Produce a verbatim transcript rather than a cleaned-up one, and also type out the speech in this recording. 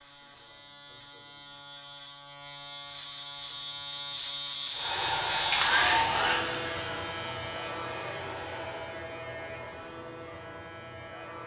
(no speech)